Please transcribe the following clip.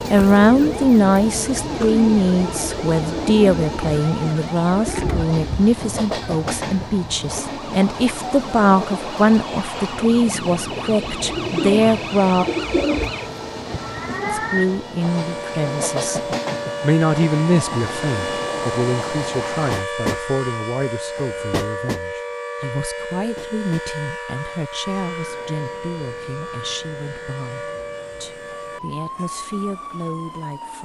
Around the nicest green meads where the deer were playing in the grass grew magnificent oaks and beeches. And if the bark of one of the trees was cracked, there grubs grew in the crevices. May not even this be a feint that will increase your triumph by affording a wider scope for your revenge? She was quietly knitting, and her chair was gently rocking as she went by. The atmosphere glowed like